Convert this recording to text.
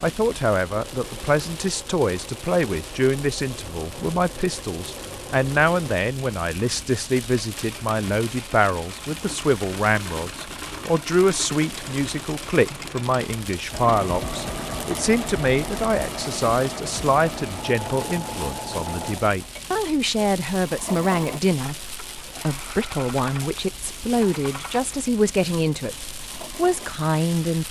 I thought, however, that the pleasantest toys to play with during this interval were my pistols, and now and then when I listlessly visited my loaded barrels with the swivel ramrods, or drew a sweet musical click from my English firelocks, it seemed to me that I exercised a slight and gentle influence on the debate. One who shared Herbert's meringue at dinner, a brittle one which exploded just as he was getting into it, was kind and